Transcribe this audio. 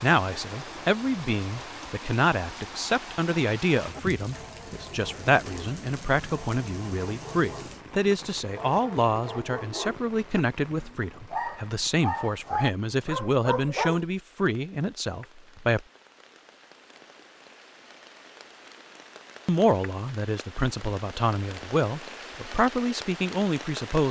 Now, I say, every being that cannot act except under the idea of freedom is, just for that reason, in a practical point of view, really free. That is to say, all laws which are inseparably connected with freedom have the same force for him as if his will had been shown to be free in itself by a moral law, that is, the principle of autonomy of the will, but properly speaking only presupposes